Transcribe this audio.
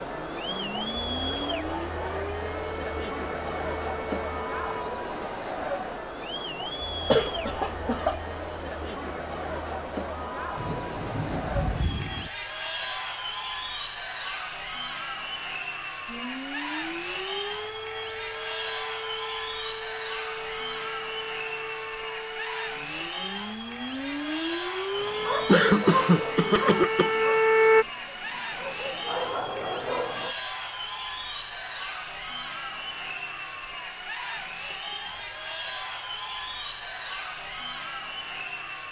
(no speech)